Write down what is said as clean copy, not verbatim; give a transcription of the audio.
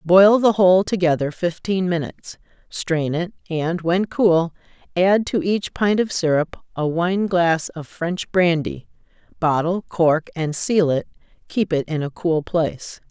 Boil the whole together 15 minutes. Strain it, and when cool, add to each pint of syrup a wineglass of French brandy. Bottle, cork, and seal it. Keep it in a cool place.